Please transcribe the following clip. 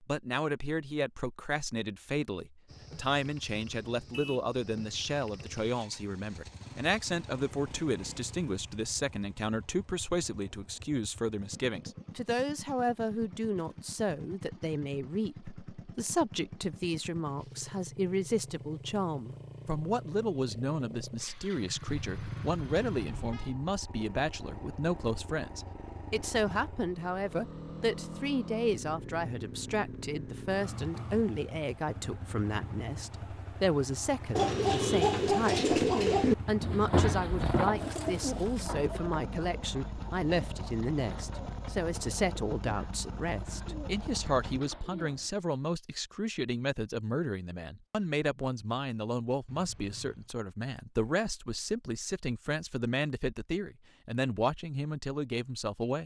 But now it appeared he had procrastinated fatally. Time and change had left little other than the shell of the Troyens he remembered. An accent of the fortuitous distinguished this second encounter too persuasively to excuse further misgivings. To those, however, who do not sow that they may reap, the subject of these remarks has irresistible charm. From what little was known of this mysterious creature, one readily informed he must be a bachelor with no close friends. It so happened, however, that 3 days after I had abstracted the first and only egg I took from that nest, there was a second of the same type. And much as I would have liked this also for my collection, I left it in the nest, so as to set all doubts at rest. In his heart he was pondering several most excruciating methods of murdering the man. One made up one's mind the lone wolf must be a certain sort of man. The rest was simply sifting France for the man to fit the theory, and then watching him until he gave himself away.